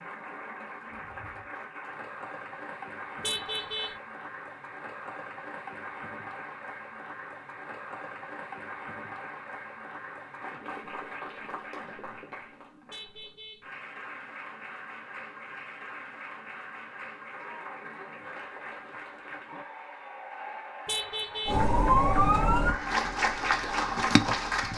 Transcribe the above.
(no speech)